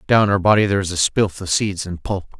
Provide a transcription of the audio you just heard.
Down our body there is a spilth of seeds and pulp.